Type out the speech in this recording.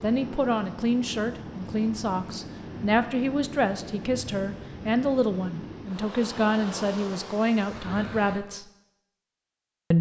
Then he put on a clean shirt and clean socks, and after he was dressed he kissed her and the little one, and took his gun and said he was going out to hunt rabbits.